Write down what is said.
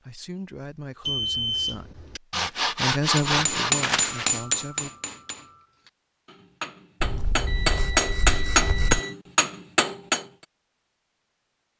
I soon dried my clothes in the sun, and as I walked the walk, I found several...